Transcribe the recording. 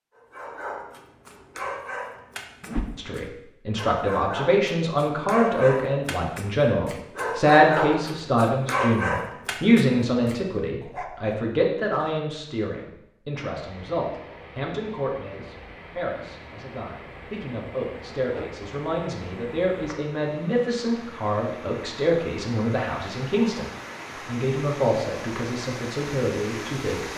Instructive observations on carved oak and life in general. Sad case of Stuyvesant Jr. Musings on antiquity. I forget that I am steering. Interesting result. Hampton Court is Paris as a guide. Speaking of oak staircases reminds me that there is a magnificent carved oak staircase in one of the houses in Kingston. I gave him a false head because he suffered so terribly with toothache.